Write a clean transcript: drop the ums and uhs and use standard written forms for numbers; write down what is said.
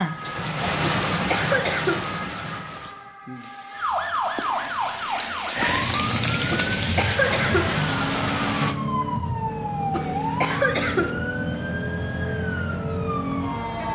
(no speech)